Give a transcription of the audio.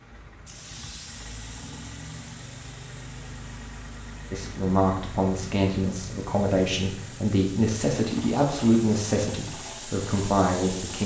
This remarked upon the scantiness of accommodation, and the absolute necessity of complying with the king's